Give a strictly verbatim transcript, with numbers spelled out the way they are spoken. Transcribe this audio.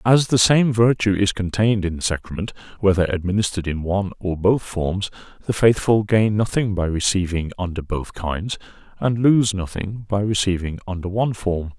As the same virtue is contained in the sacrament, whether administered in one or both forms, the faithful gain nothing by receiving under both kinds, and lose nothing by receiving under one form.